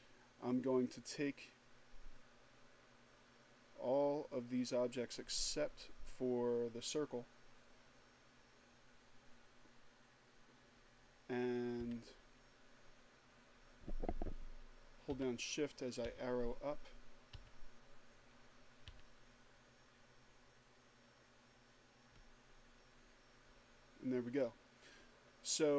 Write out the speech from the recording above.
I'm going to take all of these objects except for the circle and hold down Shift as I arrow up. And there we go. So